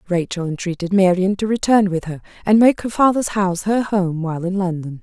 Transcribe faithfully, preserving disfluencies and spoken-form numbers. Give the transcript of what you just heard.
Rachel entreated Marian to return with her and make her father's house her home while in London.